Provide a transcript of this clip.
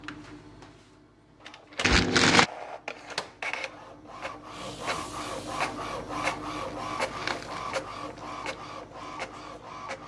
(no speech)